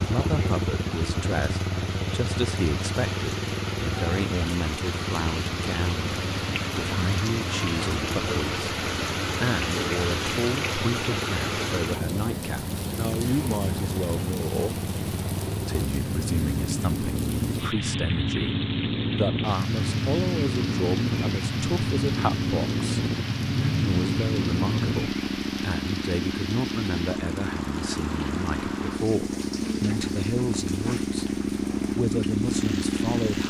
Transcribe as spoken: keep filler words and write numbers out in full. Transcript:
Mother Hubbard was dressed just as he expected, in a very ornamental flowered gown, with high-heeled shoes and buckles, and wore a tall pointed hat over her nightcap. Now you might as well know, continued resuming his thumping with increased energy, that I'm as hollow as a drum and as tough as a hat box. It was very remarkable, and Davy could not remember ever having seen one like it before. Into the hills and woods, whither the Muslims followed